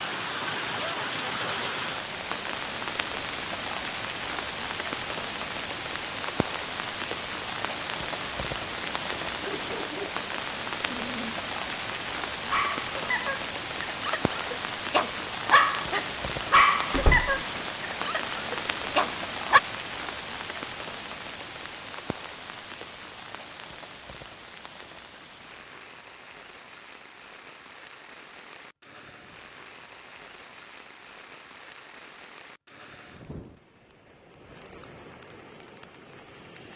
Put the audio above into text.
(no speech)